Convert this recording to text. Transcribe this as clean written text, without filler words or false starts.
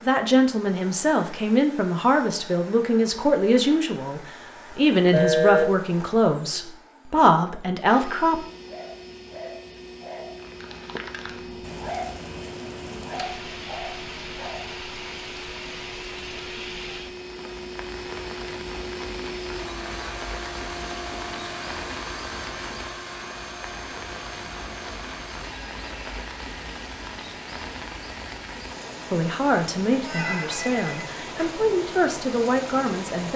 That gentleman himself came in from the harvest field looking as courtly as usual, even in his rough working clothes. Bob and Alf Cropper hard to make them understand, and pointing first to the white garments and